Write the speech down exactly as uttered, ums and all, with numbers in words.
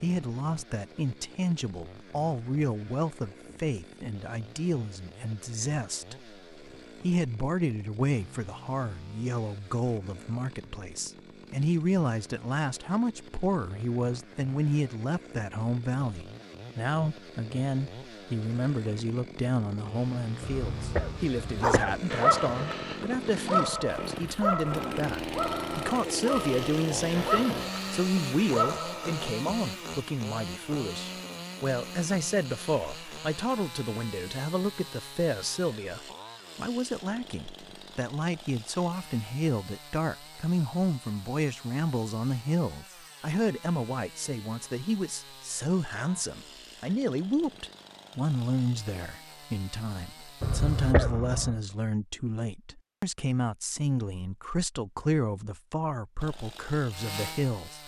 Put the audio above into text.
He had lost that intangible, all-real wealth of faith and idealism and zest. He had bartered it away for the hard, yellow gold of the marketplace, and he realized at last how much poorer he was than when he had left that home valley. Now, again, he remembered as he looked down on the homeland fields. He lifted his hat and passed on, but after a few steps, he turned and looked back. He caught Sylvia doing the same thing, so he wheeled and came on, looking mighty foolish. Well, as I said before, I toddled to the window to have a look at the fair Sylvia. Why was it lacking? That light he had so often hailed at dark, coming home from boyish rambles on the hills. I heard Emma White say once that he was so handsome. I nearly whooped. One learns there, in time, but sometimes the lesson is learned too late. Stars came out singly and crystal clear over the far purple curves of the hills.